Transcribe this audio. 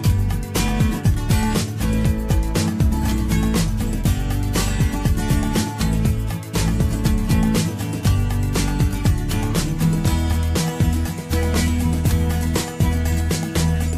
(no speech)